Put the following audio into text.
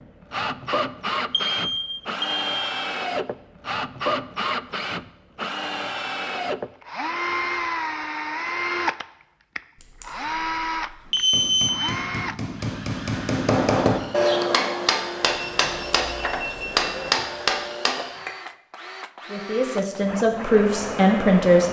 With the assistance of proofs and printers,